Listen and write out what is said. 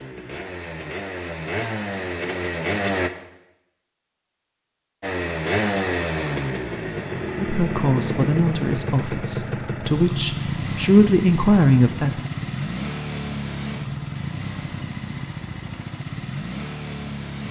Her cause for the notary's office, to which, shrewdly inquiring of